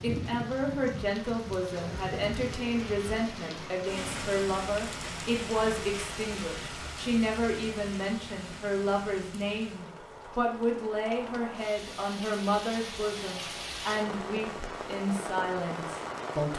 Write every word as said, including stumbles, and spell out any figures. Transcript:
If ever her gentle bosom had entertained resentment against her lover, it was extinguished. She never even mentioned her lover's name, but would lay her head on her mother's bosom and weep in silence.